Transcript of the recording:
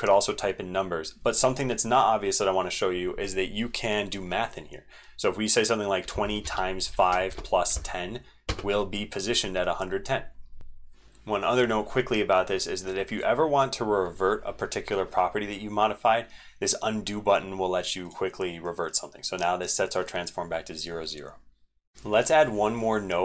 could also type in numbers. But something that's not obvious that I want to show you is that you can do math in here. So if we say something like 20 times 5 plus 10 will be positioned at 110. One other note quickly about this is that if you ever want to revert a particular property that you modified, this undo button will let you quickly revert something. So now this sets our transform back to 0, 0. Let's add one more note